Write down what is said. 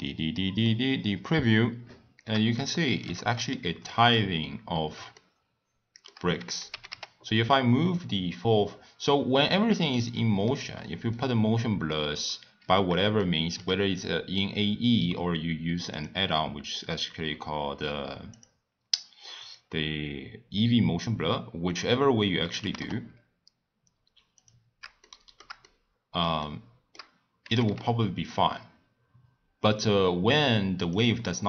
the preview, you can see it's actually a tiling of bricks. So if I move the fourth, so when everything is in motion, if you put the motion blurs by whatever means, whether it's in AE or you use an add-on which is actually called the Eevee motion blur, whichever way you actually do, it will probably be fine. But when the wave does not